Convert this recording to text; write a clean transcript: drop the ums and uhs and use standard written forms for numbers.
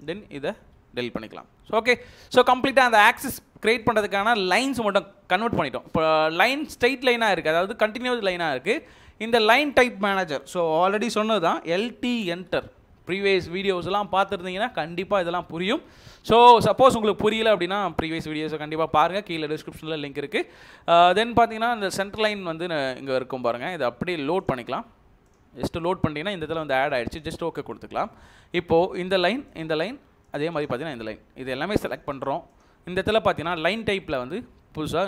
தென் இதை டெல் பண்ணிக்கலாம். So okay, so கம்ப்ளீட்டாக அந்த ஆக்சிஸ் கிரியேட் பண்ணுறதுக்கான லைன்ஸ் மட்டும் கன்வெர்ட் பண்ணிட்டோம். இப்போ லைன் ஸ்ட்ரெயிட் லைனாக இருக்குது, அதாவது கண்டினியூஸ் லைனாக இருக்குது. இந்த line type manager, so already சொன்னது தான் எல்டி என்டர். ப்ரீவியஸ் வீடியோஸ்லாம் பார்த்துருந்தீங்கன்னா கண்டிப்பாக இதெல்லாம் புரியும். ஸோ சப்போஸ் உங்களுக்கு புரியல அப்படின்னா ப்ரீவியஸ் வீடியோஸை கண்டிப்பாக பாருங்கள், கீழே டிஸ்கிரிப்ஷனில் லிங்க் இருக்குது. தென் பார்த்தீங்கன்னா இந்த சென்டர் லைன் வந்து இங்கே இருக்கும் பாருங்கள், இதை அப்படியே லோட் பண்ணிக்கலாம். ஜஸ்ட்டு லோட் பண்ணிட்டீங்கன்னா இந்த இதில் வந்து ஆட் ஆகிடுச்சு, ஜஸ்ட் ஓகே கொடுத்துக்கலாம். இப்போது இந்த லைன் அதே மாதிரி பார்த்தீங்கன்னா இந்த லைன் இது எல்லாமே செலக்ட் பண்ணுறோம். இந்த இடத்துல பார்த்தீங்கன்னா லைன் டைப்பில் வந்து புதுசாக